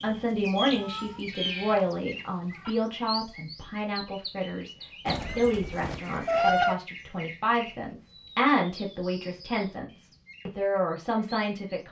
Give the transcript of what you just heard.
On Sunday morning she feasted royally on veal chops and pineapple fritters at Billy's restaurant at a cost of 25 cents, and tipped the waitress 10 cents. There are some scientific